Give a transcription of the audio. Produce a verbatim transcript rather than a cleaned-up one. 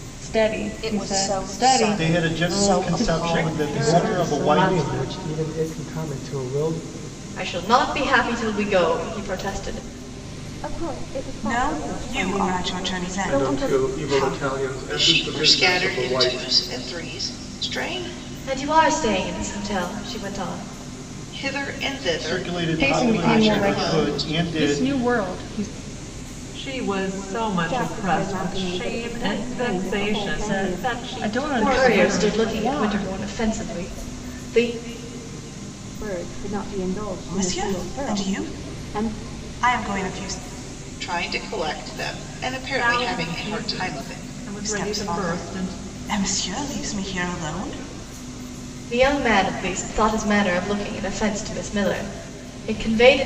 Steady. It was so steady. They had a general so conception that the center of a white which even it can come into a world. I shall not be happy till we go, he protested. Of course, it was now you are at your journey's end. And until evil Italians the sheep were scattered in twos and threes. Strain. And you are staying in this hotel, she went on. Hither and thither. Circulated population could and did. This new world. She was so much oppressed with shame and vexation that she... I don't understand. The courier stood looking at Winterbourne offensively. The... words could not be indulged. Monsieur, and you? And I am going a few... trying to collect them, and apparently having a hard time of it. And was ready to burst, and... and Monsieur leaves me here alone? The young man, at least, thought his manner of looking an offense to Miss Miller. It conveyed